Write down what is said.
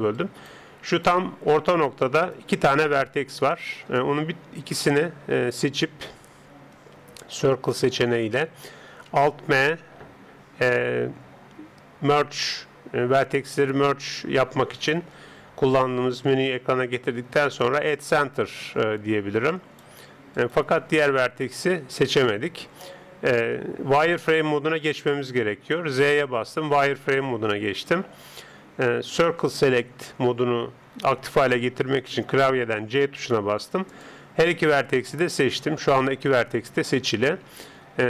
böldüm. Şu tam orta noktada 2 tane vertex var. Onun ikisini seçip Circle seçeneğiyle Alt-M Merge vertexleri merge yapmak için kullandığımız menüyü ekrana getirdikten sonra Add Center diyebilirim. Fakat diğer vertex'i seçemedik. Wireframe moduna geçmemiz gerekiyor. Z'ye bastım. Wireframe moduna geçtim. Circle Select modunu aktif hale getirmek için klavyeden C tuşuna bastım. Her iki vertex'i de seçtim. Şu anda 2 vertex de seçili.